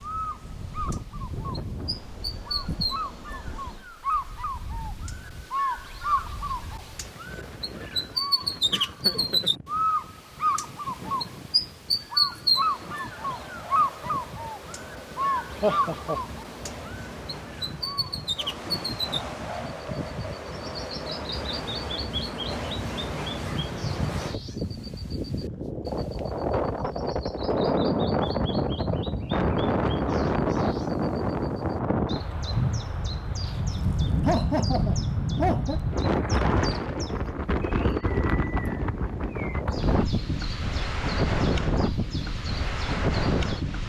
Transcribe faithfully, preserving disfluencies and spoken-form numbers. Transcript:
(no speech)